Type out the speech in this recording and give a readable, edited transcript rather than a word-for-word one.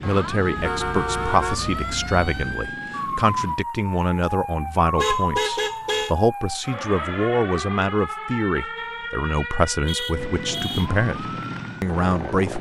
Military experts prophesied extravagantly, contradicting one another on vital points. The whole procedure of war was a matter of theory. There were no precedents with which to compare it. Around Braithwaite